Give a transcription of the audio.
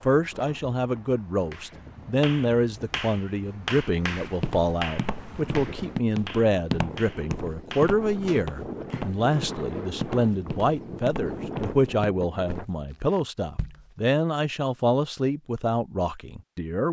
First I shall have a good roast, then there is the quantity of dripping that will fall out, which will keep me in bread and dripping for 1/4 of a year, and lastly the splendid white feathers with which I will have my pillow stuffed. Then I shall fall asleep without rocking. Dear,